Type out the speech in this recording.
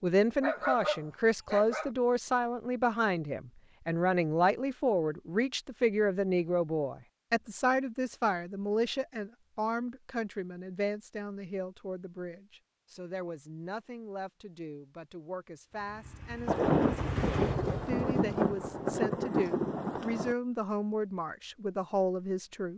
With infinite caution, Chris closed the door silently behind him and, running lightly forward, reached the figure of the Negro boy. At the sight of this fire, the militia and armed countrymen advanced down the hill toward the bridge. So there was nothing left to do but to work as fast and as well as he could. The duty that he was sent to do resumed the homeward march with the whole of his troop.